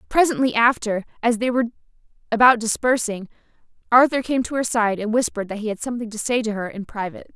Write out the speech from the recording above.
Presently after, as they were about dispersing, Arthur came to her side and whispered that he had something to say to her in private.